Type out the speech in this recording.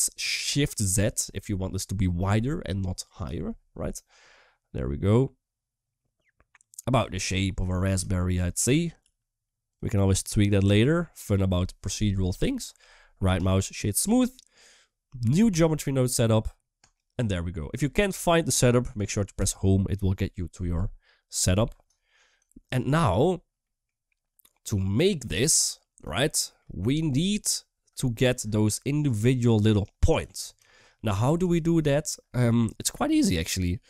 Shift Z if you want this to be wider and not higher, right? There we go. About the shape of a raspberry, I'd say. We can always tweak that later. Fun about procedural things. Right mouse, shade smooth. New geometry node setup. And there we go. If you can't find the setup, make sure to press home. It will get you to your setup. And now, to make this, right, we need to get those individual little points. Now, how do we do that? It's quite easy, actually.